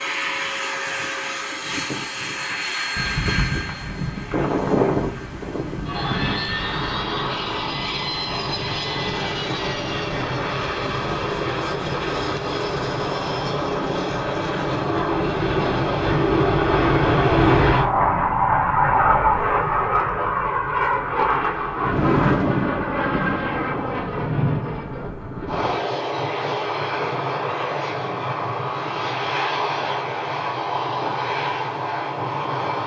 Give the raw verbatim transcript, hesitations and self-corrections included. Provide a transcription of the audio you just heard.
(no speech)